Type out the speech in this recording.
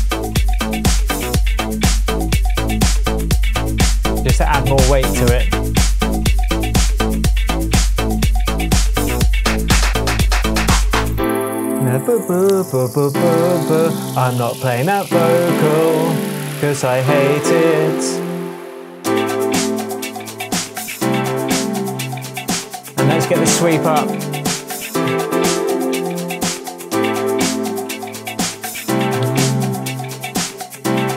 just to add more weight to it. I'm not playing that vocal, 'cause I hate it. And let's get the sweep up.